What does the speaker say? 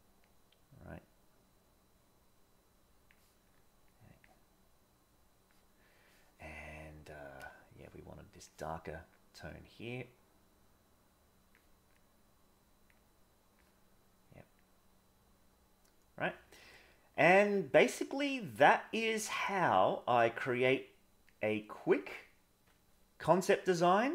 Right. And yeah, we wanted this darker tone here. Yep. Right. And basically that is how I create a quick concept design